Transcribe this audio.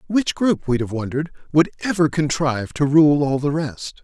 Which group, we'd have wondered, would ever contrive to rule all the rest?